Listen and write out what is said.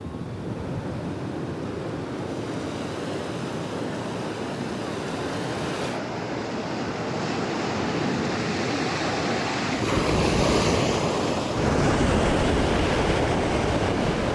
(no speech)